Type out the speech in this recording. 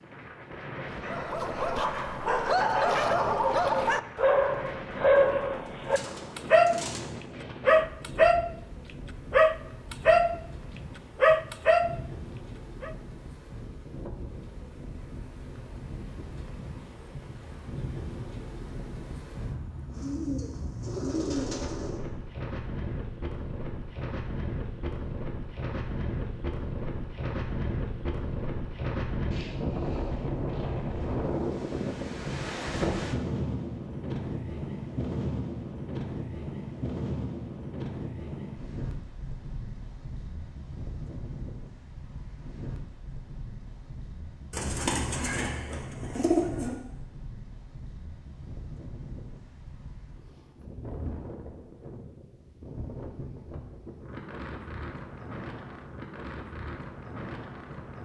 (no speech)